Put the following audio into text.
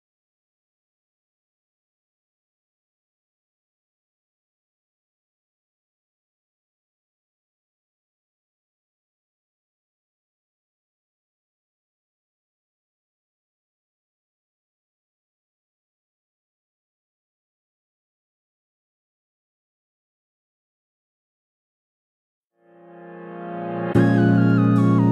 (no speech)